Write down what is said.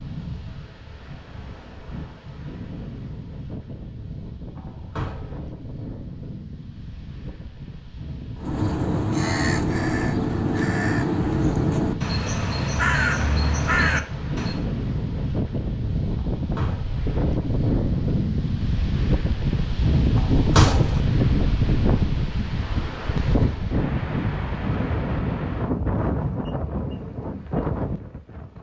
(no speech)